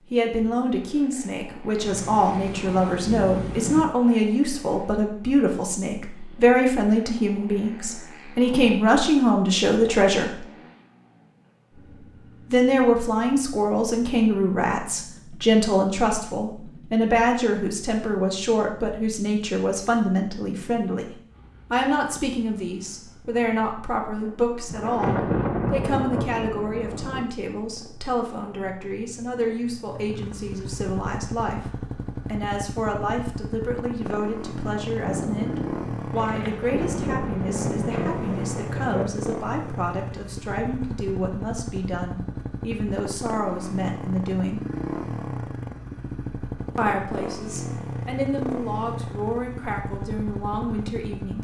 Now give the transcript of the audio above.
He had been loaned a king snake, which, as all nature lovers know, is not only a useful but a beautiful snake, very friendly to human beings, and he came rushing home to show the treasure. Then there were flying squirrels and kangaroo rats, gentle and trustful, and a badger whose temper was short but whose nature was fundamentally friendly. I am not speaking of these, for they are not properly books at all. They come in the category of timetables, telephone directories, and other useful agencies of civilized life. And as for a life deliberately devoted to pleasure as an end, why, the greatest happiness is the happiness that comes as a byproduct of striving to do what must be done, even though sorrow is met in the doing. Fireplaces, and in them the logs roar and crackle during the long winter evenings.